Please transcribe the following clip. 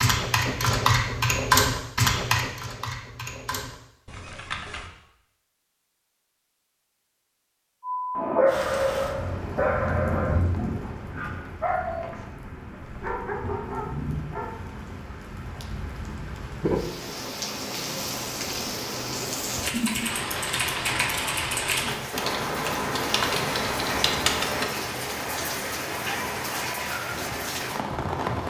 (no speech)